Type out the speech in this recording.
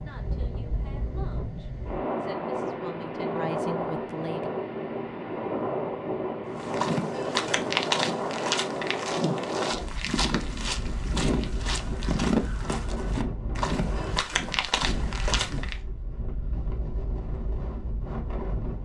Not till you've had lunch, said Mrs. Wilmington, rising with the lady.